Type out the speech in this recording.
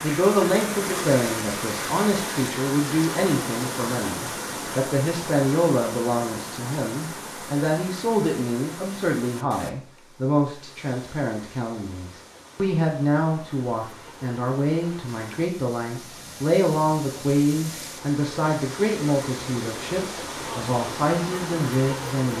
We go the length of declaring that this honest creature would do anything for money, that the Hispaniola belongs to him, and that he sold it me absurdly high, the most transparent calumnies. We had now to walk, and our way, to my great delight, lay along the quays, and beside the great multitude of ships, of all sizes and rigs and